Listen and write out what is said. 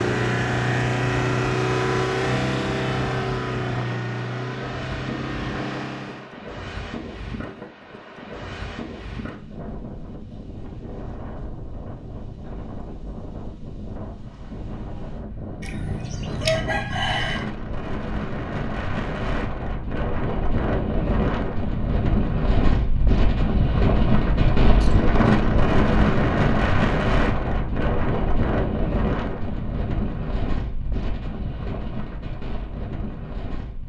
(no speech)